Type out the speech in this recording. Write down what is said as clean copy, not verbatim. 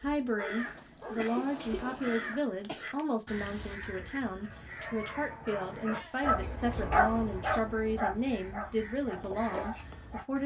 Highbury, the large and populous village, almost amounting to a town, to which Hartfield, in spite of its separate lawn and shrubberies and name, did really belong, afforded